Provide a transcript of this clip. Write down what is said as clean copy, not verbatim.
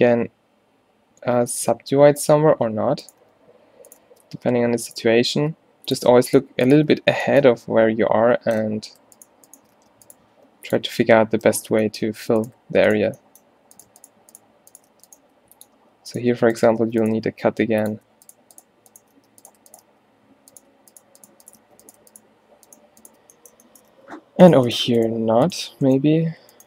can subdivide somewhere or not, depending on the situation. Just always look a little bit ahead of where you are and try to figure out the best way to fill the area. So here, for example, you'll need a cut again. And over here not, maybe.